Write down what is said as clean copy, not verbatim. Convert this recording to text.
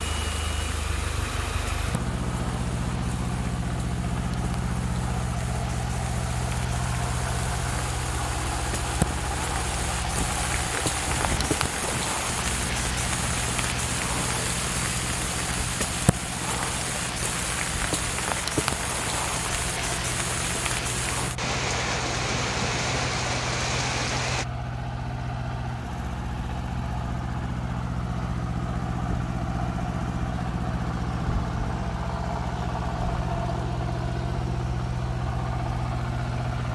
(no speech)